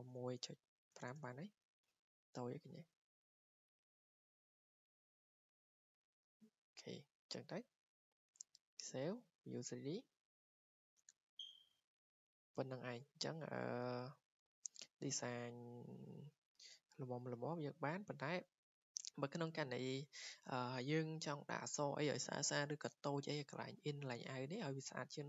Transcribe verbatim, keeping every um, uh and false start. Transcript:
មួយចុចប្រាំបានហើយតូចកញ្ញាអូខេចឹងទៅ save view 3D ប៉ុណ្្នឹងឯងអញ្ចឹងអឺ design ល្មមល្មមយើងបានប៉ុន្តែបើក្នុងករណីយើងចង់ដាក់អក្សរអីឲ្យស្អាតស្អាតឬក៏តូចអីកន្លែង in កន្លែង out នេះឲ្យវាស្អាតជាង